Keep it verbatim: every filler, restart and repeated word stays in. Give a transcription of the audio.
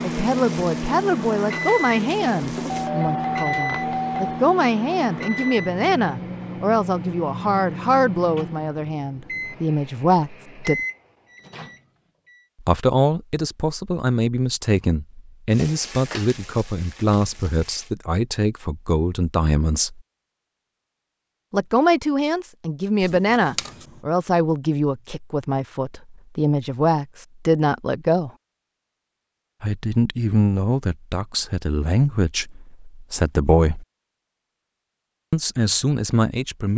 Peddler boy, peddler boy, let go my hand, the monkey called out. Let go my hand and give me a banana, or else I'll give you a hard, hard blow with my other hand. The image of wax did. After all, it is possible I may be mistaken, and it is but a little copper and glass, perhaps, that I take for gold and diamonds. Let go my two hands and give me a banana, or else I will give you a kick with my foot. The image of wax did not let go. I didn't even know that ducks had a language, said the boy. As soon as my age permitted,